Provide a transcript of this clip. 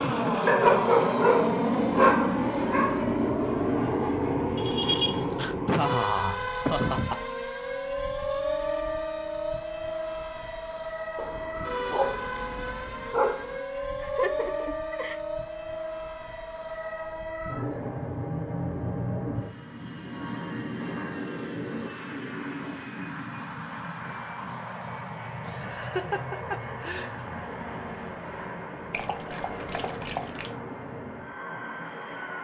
(no speech)